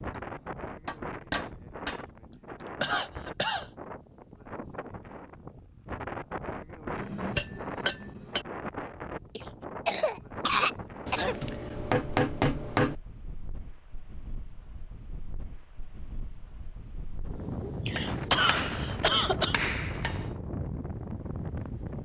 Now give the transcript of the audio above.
(no speech)